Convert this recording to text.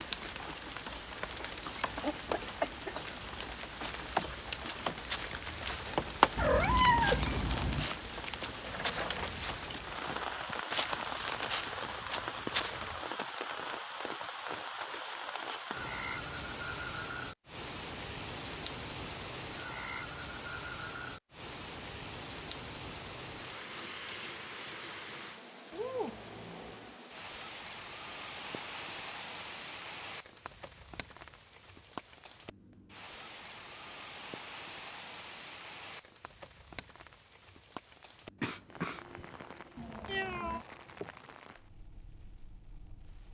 (no speech)